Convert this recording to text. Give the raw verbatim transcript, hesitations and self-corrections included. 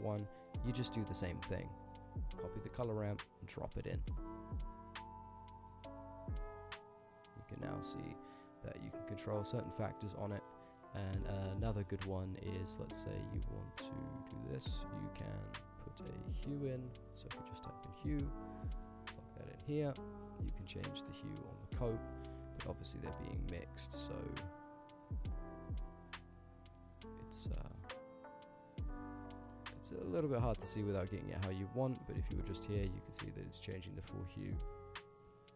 one, you just do the same thing. Copy the color ramp and drop it in. You can now see that you can control certain factors on it. And uh, another good one is, let's say you want to do this, you can put a hue in. So if you just type in hue, plug that in here, you can change the hue on the coat, but obviously they're being mixed, so it's uh, it's a little bit hard to see without getting it how you want, but if you were just here, you can see that it's changing the full hue.